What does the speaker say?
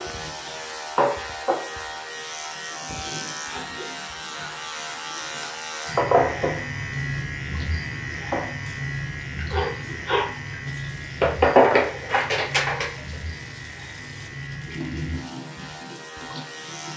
(no speech)